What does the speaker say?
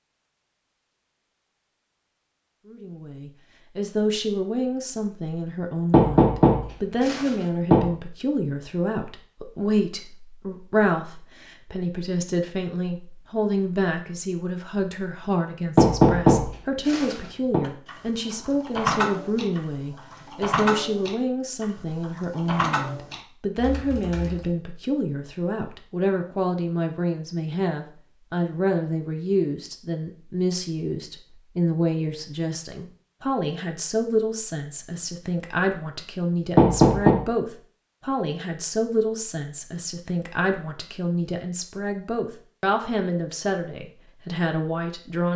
brooding way, as though she were weighing something in her own mind. But then her manner had been peculiar throughout. "Wait, Ralph," Penny protested faintly, holding back as he would have hugged her hard against his breast. Her tone was peculiar, and she spoke in a sort of brooding way, as though she were weighing something in her own mind. But then her manner had been peculiar throughout. "Whatever quality my brains may have, I'd rather they were used than misused in the way you're suggesting. Polly had so little sense as to think I'd want to kill Nita and Sprague both. Ralph Hammond of Saturday had had a white, drawn